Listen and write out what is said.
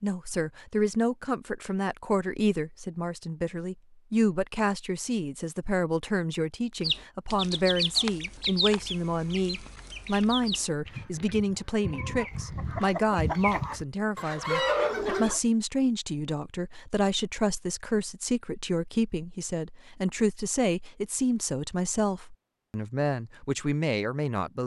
"No, sir, there is no comfort from that quarter either," said Marston bitterly. "You but cast your seeds, as the parable terms your teaching, upon the barren sea, in wasting them on me. My mind, sir, is beginning to play me tricks. My guide mocks and terrifies me." "It must seem strange to you, Doctor, that I should trust this cursed secret to your keeping," he said, "and truth to say, it seemed so to myself." "Of man, which we may or may not believe."